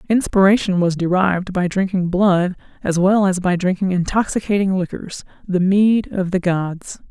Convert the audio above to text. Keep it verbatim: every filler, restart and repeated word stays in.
Inspiration was derived by drinking blood as well as by drinking intoxicating liquors, the mead of the gods.